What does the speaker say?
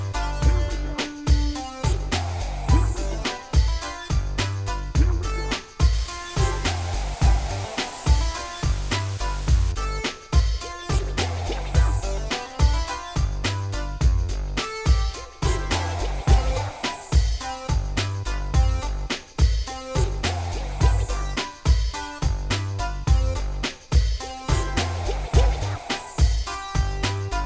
(no speech)